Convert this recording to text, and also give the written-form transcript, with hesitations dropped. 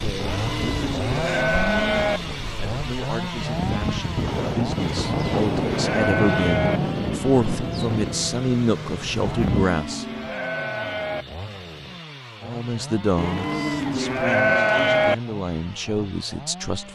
No artificial faction business politics had ever been, forth from its sunny nook of sheltered grass. Calm as the dawn, spring's dandelion chose its trustful